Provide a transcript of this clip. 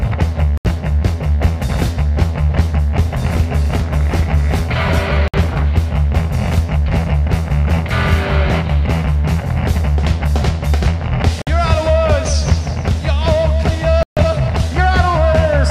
(no speech)